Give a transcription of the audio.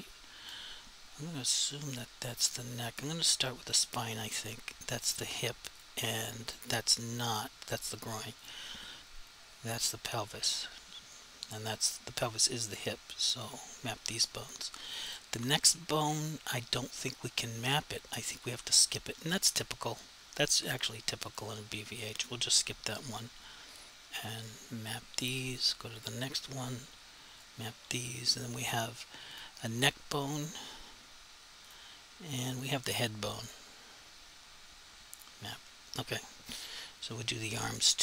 I'm going to assume that that's the neck. I'm going to start with the spine, I think. That's the hip, and that's the groin. That's the pelvis. And the pelvis is the hip, so map these bones. The next bone, I don't think we can map it. I think we have to skip it, and that's typical. That's actually typical in a BVH. We'll just skip that one and map these. Go to the next one, map these, and then we have a neck bone, and we have the head bone. Map. Okay, so we'll do the arms too.